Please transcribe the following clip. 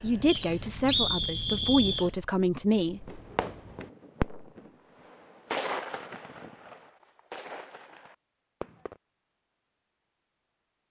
You did go to several others before you thought of coming to me.